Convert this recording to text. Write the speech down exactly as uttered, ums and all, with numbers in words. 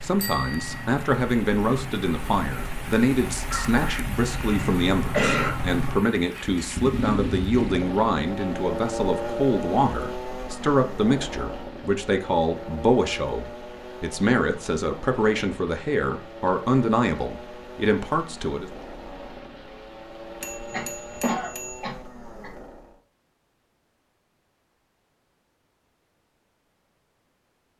Sometimes, after having been roasted in the fire, the natives snatch it briskly from the embers, and permitting it to slip out of the yielding rind into a vessel of cold water, stir up the mixture, which they call boasho. Its merits as a preparation for the hair are undeniable. It imparts to it